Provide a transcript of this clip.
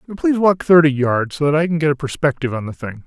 Please walk 30 yards so that I can get a perspective on the thing.